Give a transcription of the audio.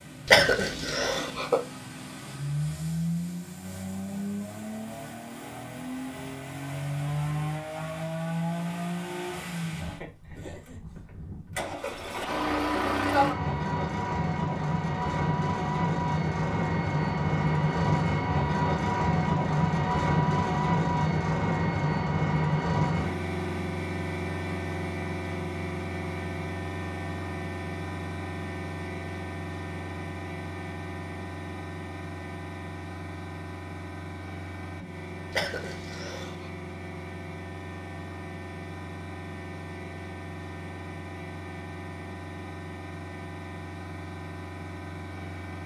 (no speech)